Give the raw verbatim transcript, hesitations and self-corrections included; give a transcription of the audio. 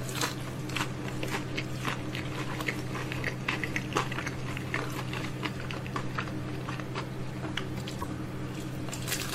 (no speech)